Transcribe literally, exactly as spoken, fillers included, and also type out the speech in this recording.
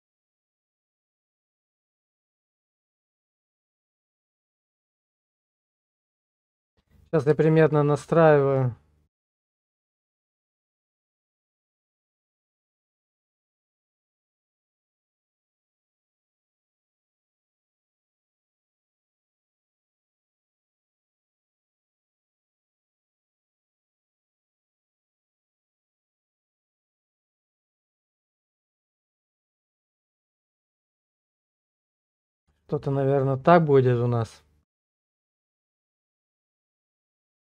Сейчас я примерно настраиваю. Что-то, наверное, так будет у нас.